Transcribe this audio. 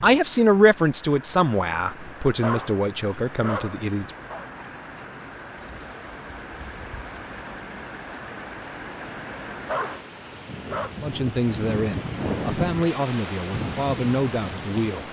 I have seen a reference to it somewhere, put in Mr. Whitechoker, coming to the idiot's. Punching things therein. A family automobile with the father no doubt at the wheel.